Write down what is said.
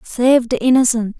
save the innocent.